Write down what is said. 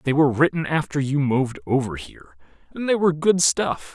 They were written after you moved over here, and they were good stuff.